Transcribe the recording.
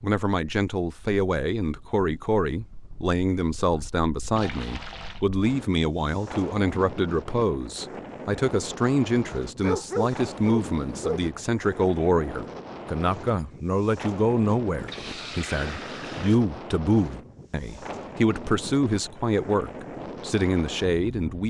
whenever my gentle Fayaway and Cory, laying themselves down beside me, would leave me a while to uninterrupted repose, I took a strange interest in the slightest movements of the eccentric old warrior. "Kanaka no let you go nowhere," he said. "You taboo." He would pursue his quiet work, sitting in the shade and